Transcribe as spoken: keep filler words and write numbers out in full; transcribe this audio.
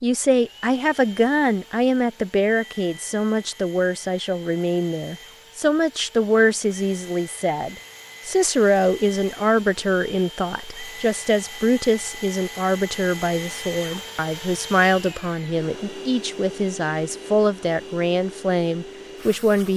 You say, I have a gun. I am at the barricade. So much the worse, I shall remain there. So much the worse is easily said. Cicero is an arbiter in thought, just as Brutus is an arbiter by the sword, who smiled upon him, each with his eyes full of that grand flame which one